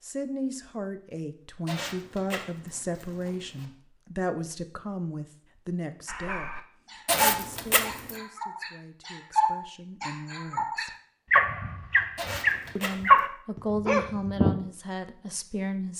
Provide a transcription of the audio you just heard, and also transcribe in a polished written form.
Sydney's heart ached when she thought of the separation that was to come with the next day. The despair forced its way to expression in words. A golden helmet on his head, a spear in his